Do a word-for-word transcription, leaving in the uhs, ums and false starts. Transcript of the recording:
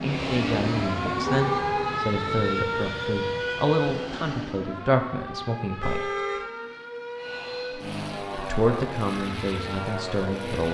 Examining the box then, said a third abruptly, a little contemplative dark man smoking a pipe. Toward the common there was nothing stirring but a